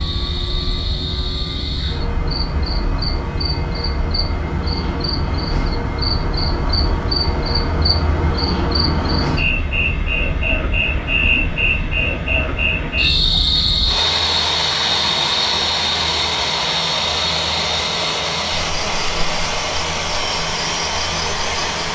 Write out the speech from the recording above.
(no speech)